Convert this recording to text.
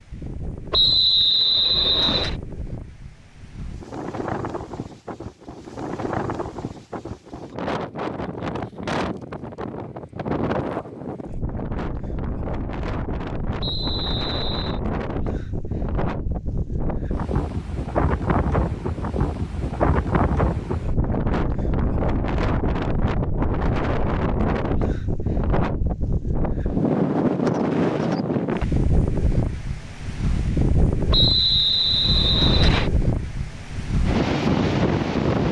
(no speech)